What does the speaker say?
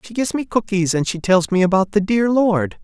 She gives me cookies and she tells me about the dear Lord.